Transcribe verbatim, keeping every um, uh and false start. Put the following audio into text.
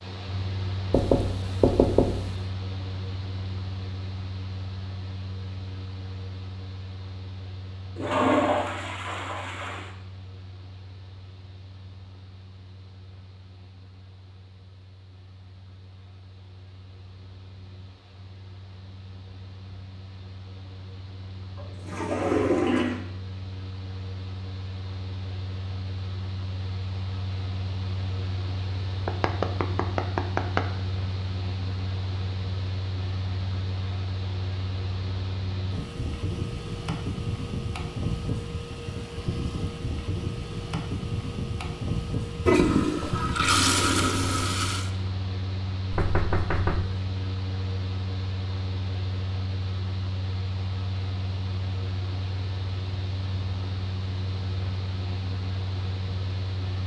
(no speech)